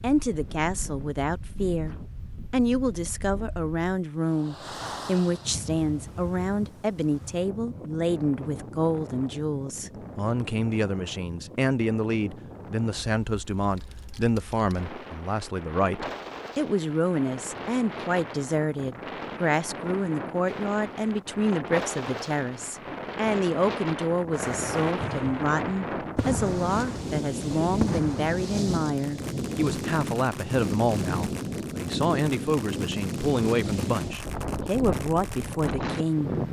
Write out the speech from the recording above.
Enter the castle without fear, and you will discover a round room in which stands a round ebony table laden with gold and jewels. On came the other machines, Andy in the lead, then the Santos Dumont, then the Farman, and lastly the Wright. It was ruinous and quite deserted. Grass grew in the courtyard and between the bricks of the terrace, and the oaken door was as soft and rotten as a lark that has long been buried in mire. He was half a lap ahead of them all now. He saw Andy Foger's machine pulling away from the bunch. They were brought before the king,